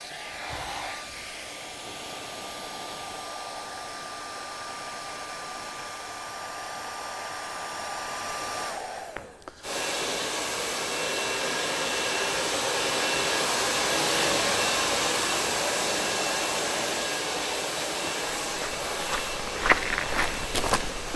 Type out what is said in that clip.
(no speech)